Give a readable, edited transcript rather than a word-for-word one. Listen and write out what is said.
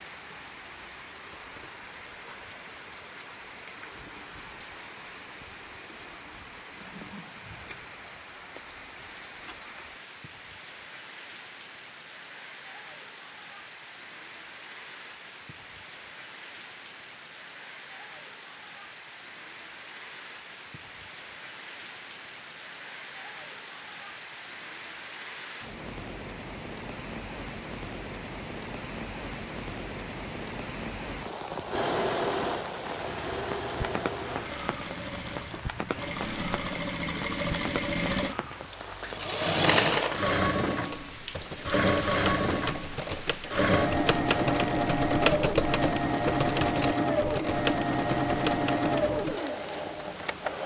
(no speech)